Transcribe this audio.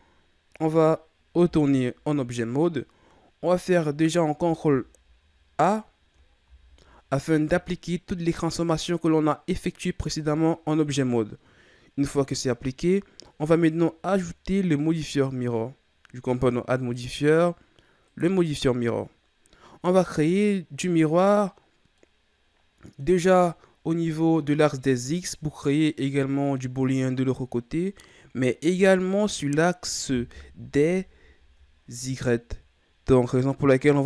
On va retourner en objet mode. On va faire déjà un CTRL A afin d'appliquer toutes les transformations que l'on a effectuées précédemment en objet mode. Une fois que c'est appliqué, on va maintenant ajouter le modifier mirror du component add modifier, le modifier mirror. On va créer du miroir déjà au niveau de l'axe des X pour créer également du booléen de l'autre côté, mais également sur l'axe des Y. Donc, raison pour laquelle on